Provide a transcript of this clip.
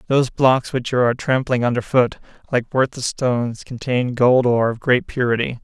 Those blocks which you are trampling underfoot, like worthless stones, contain gold ore of great purity.